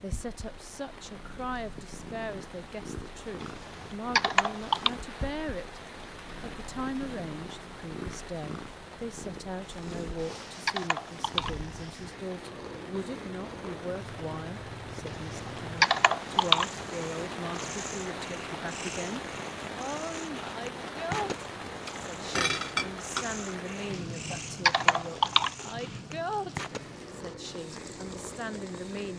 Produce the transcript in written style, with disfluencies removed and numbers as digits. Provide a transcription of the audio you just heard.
They set up such a cry of despair as they guessed the truth, Margaret knew not how to bear it. At the time arranged, the previous day, they set out on their walk to see Nicholas Higgins and his daughter. Would it not be worthwhile, said Mr. Carroll, to ask your old master if he would take you back again? Oh my God, said she, understanding the meaning of that tearful look. My God, said she, understanding the meaning